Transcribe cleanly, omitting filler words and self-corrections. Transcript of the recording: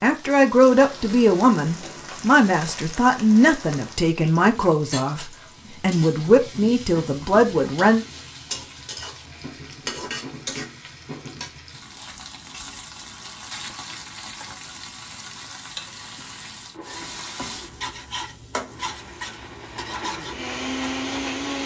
After I growed up to be a woman, my master thought nothing of taking my clothes off, and would whip me till the blood would run.